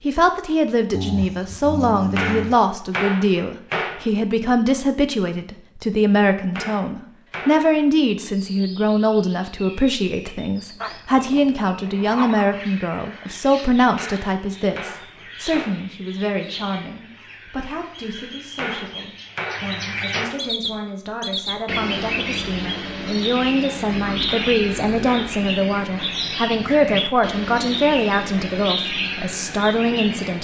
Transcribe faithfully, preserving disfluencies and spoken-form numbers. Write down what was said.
He felt that he had lived at Geneva so long that he had lost a good deal. He had become dishabituated to the American tone. Never indeed, since he had grown old enough to appreciate things, had he encountered a young American girl of so pronounced a type as this. Certainly she was very charming, but how deucedly sociable. And as Mister Dinsmore and his daughter sat upon the deck of the steamer, enjoying the sunlight, the breeze, and the dancing of the water, having cleared their port and gotten fairly out into the Gulf, a startling incident